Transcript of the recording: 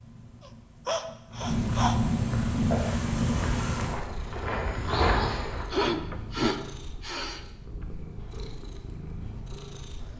(no speech)